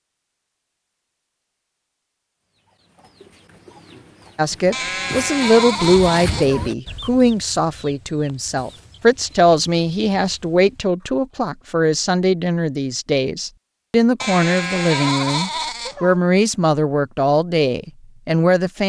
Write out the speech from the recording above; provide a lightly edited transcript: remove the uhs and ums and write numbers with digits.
Basket was a little blue-eyed baby, cooing softly to himself. Fritz tells me he has to wait till 2 o'clock for his Sunday dinner these days. In the corner of the living room, where Marie's mother worked all day, and where the family